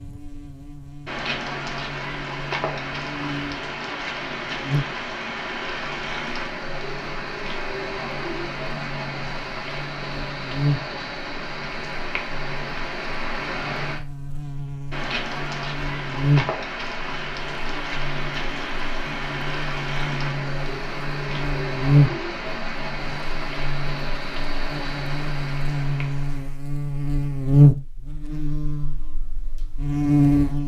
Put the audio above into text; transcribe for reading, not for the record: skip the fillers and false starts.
(no speech)